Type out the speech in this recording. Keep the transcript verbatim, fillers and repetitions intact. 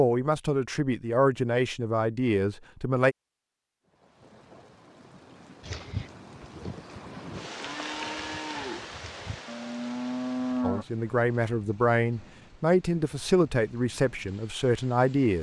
We must not attribute the origination of ideas to Malay. In the grey matter of the brain may tend to facilitate the reception of certain ideas.